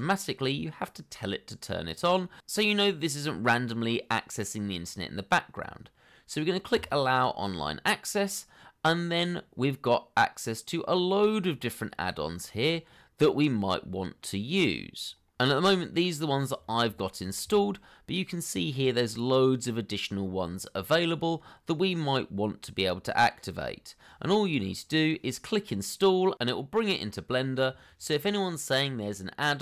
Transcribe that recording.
Automatically, you have to tell it to turn it on, so you know this isn't randomly accessing the internet in the background. So we're going to click Allow Online Access, and then we've got access to a load of different add-ons here that we might want to use. And at the moment, these are the ones that I've got installed, but you can see here there's loads of additional ones available that we might want to be able to activate. And all you need to do is click Install, and it will bring it into Blender. So if anyone's saying there's an add-on